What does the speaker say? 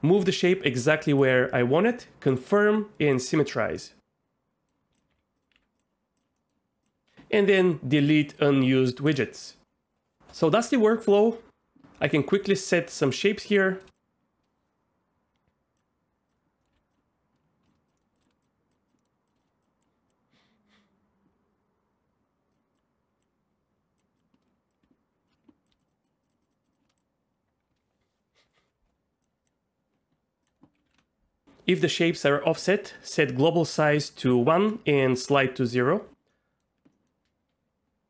move the shape exactly where I want it, confirm, and symmetrize. And then delete unused widgets. So that's the workflow. I can quickly set some shapes here. If the shapes are offset, set global size to 1 and slide to 0.